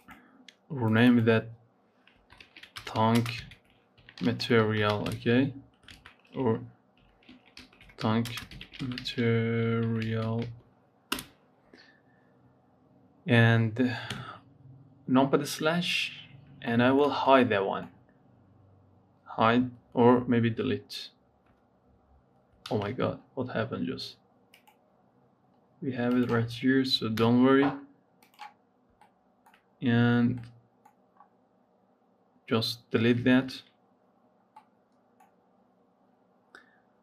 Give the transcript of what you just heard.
rename that tank material, okay, or tank material. And numpad slash, and I will hide that one, hide or maybe delete. Oh my god, what happened just? We have it right here, so don't worry. And just delete that.